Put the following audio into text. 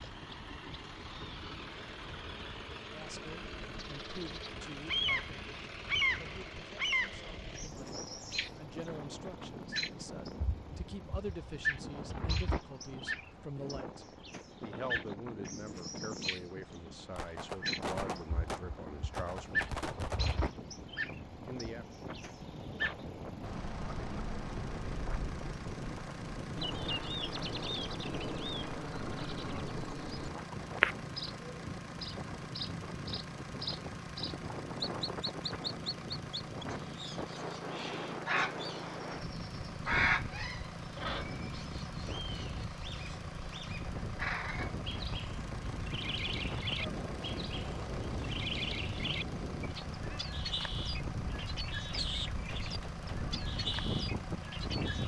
and general instructions, he said, to keep other deficiencies and difficulties from the light. He held the wounded member carefully away from the side so the blood would not drip on his trousers. In the afternoon,